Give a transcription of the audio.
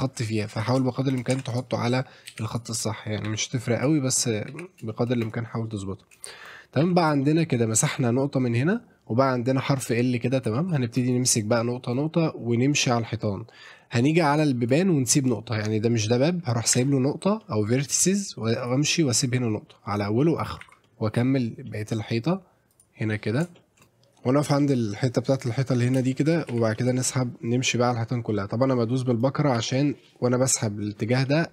خط فيها، فحاول بقدر الامكان تحطه على الخط الصح، يعني مش تفرق قوي بس بقدر الامكان حاول تظبطه. تمام. بقى عندنا كده مسحنا نقطه من هنا وبقى عندنا حرف ال كده. تمام. هنبتدي نمسك بقى نقطه نقطه ونمشي على الحيطان. هنيجي على البيبان ونسيب نقطه، يعني ده مش ده باب، هروح سايب له نقطه او فيرتيسز وامشي واسيب هنا نقطه على اوله واخره واكمل بقيه الحيطه هنا كده، ونقف عند الحته بتاعت الحيطه اللي هنا دي كده، وبعد كده نسحب نمشي بقى على الحيطان كلها. طبعا انا بدوس بالبكره عشان وانا بسحب الاتجاه ده